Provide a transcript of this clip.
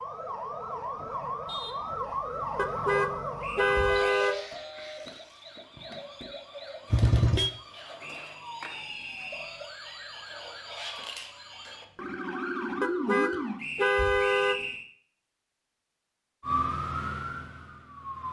(no speech)